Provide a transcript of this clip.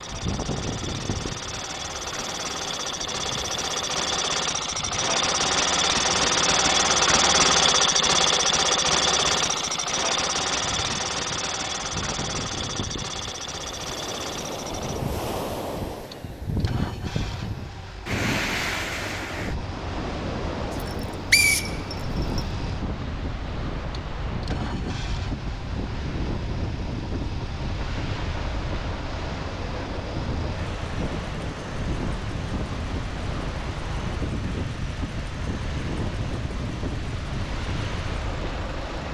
(no speech)